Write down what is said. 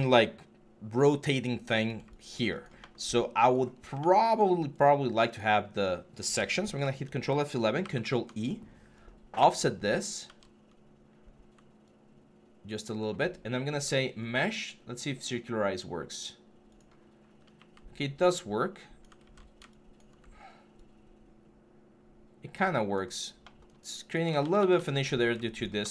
like rotating thing here. So I would probably like to have the sections. I'm gonna hit Control F11, Control E, offset this just a little bit, and I'm gonna say mesh. Let's see if circularize works. Okay, it does work. It kind of works. It's creating a little bit of an issue there due to this